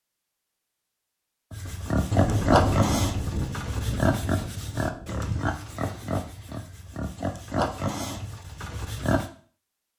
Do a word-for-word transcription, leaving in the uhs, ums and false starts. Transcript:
(no speech)